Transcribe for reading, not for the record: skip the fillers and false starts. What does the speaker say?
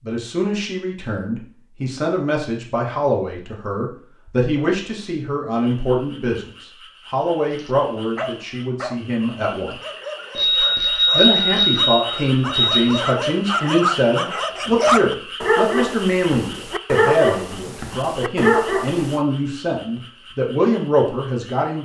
But as soon as she returned, he sent a message by Holloway to her that he wished to see her on important business. Holloway brought word that she would see him at once. Then a happy thought came to James Hutchings, and he said, "Look here, let Mr. Manley do a bad idea to drop a hint to anyone you send that William Roper has got him